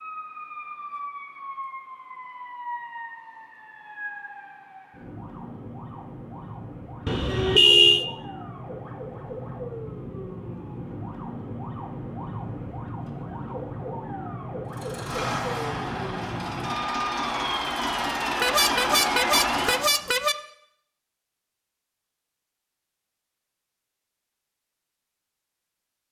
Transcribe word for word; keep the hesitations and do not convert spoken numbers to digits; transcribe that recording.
(no speech)